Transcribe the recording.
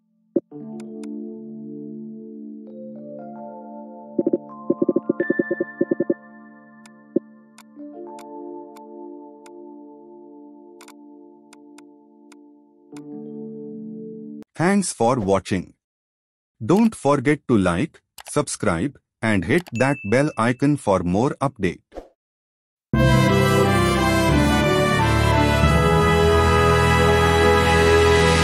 Thanks for watching. Don't forget to like, subscribe, and hit that bell icon for more updates.